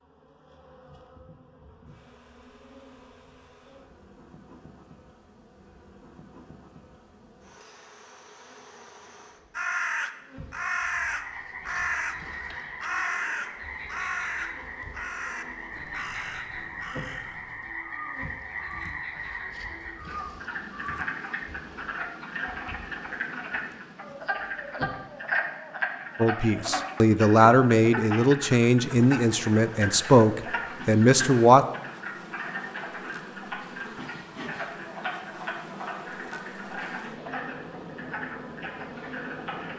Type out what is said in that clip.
Peaks. The latter made a little change in the instrument and spoke. Then Mr. Watson.